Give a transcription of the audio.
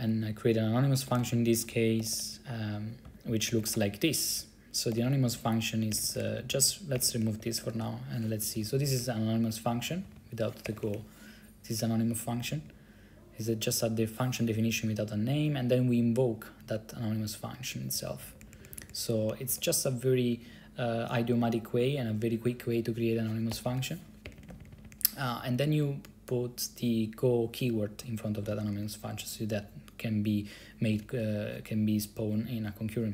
and I create an anonymous function in this case, which looks like this. So the anonymous function is let's remove this for now and let's see. So this is an anonymous function without the goal. This is an anonymous function. Is it just at the function definition without a name, and then we invoke that anonymous function itself. So it's just a very idiomatic way and a very quick way to create an anonymous function. And then you put the Go keyword in front of that anonymous function, so that can be made, can be spawned in a concurrent